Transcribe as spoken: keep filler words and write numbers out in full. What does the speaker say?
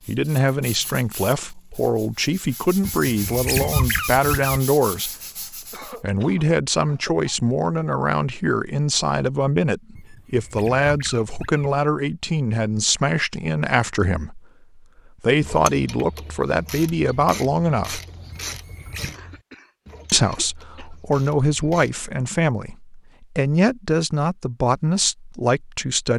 He didn't have any strength left. Poor old Chief, he couldn't breathe, let alone batter down doors. And we'd had some choice mornin' around here inside of a minute if the lads of Hook and Ladder eighteen hadn't smashed in after him. They thought he'd looked for that baby about long enough. His house, or know his wife and family. And yet does not the botanist like to study